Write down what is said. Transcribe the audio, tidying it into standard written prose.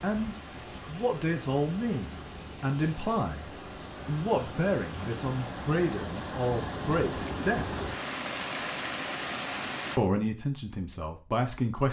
And what did it all mean and imply? And what bearing had it on Braden or Brake's death? Draw any attention to himself by asking questions